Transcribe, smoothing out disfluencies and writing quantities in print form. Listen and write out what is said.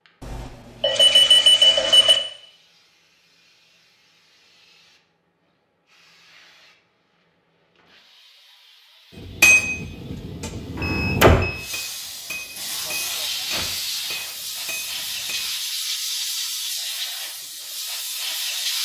(no speech)